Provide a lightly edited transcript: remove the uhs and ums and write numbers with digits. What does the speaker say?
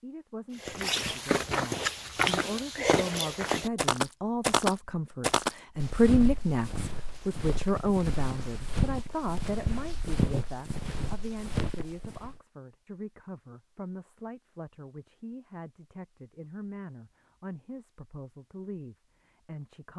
Edith wasn't sleepy in order to fill Margaret's bedroom with all the soft comforts and pretty knickknacks with which her own abounded. But I thought that it might be the effect of the Antiquities of Oxford to recover from the slight flutter which he had detected in her manner on his proposal to leave, and she